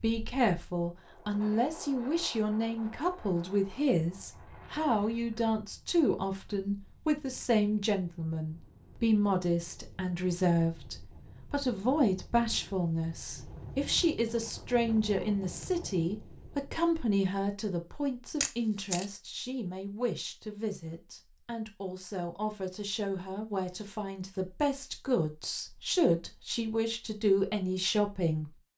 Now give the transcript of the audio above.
Be careful, unless you wish your name coupled with his, how you dance too often with the same gentleman. Be modest and reserved, but avoid bashfulness. If she is a stranger in the city, accompany her to the points of interest she may wish to visit, and also offer to show her where to find the best goods, should she wish to do any shopping.